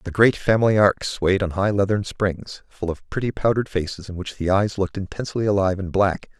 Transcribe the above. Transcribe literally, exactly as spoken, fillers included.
The great family ark swayed on high leathern springs, full of pretty powdered faces in which the eyes looked intensely alive and black,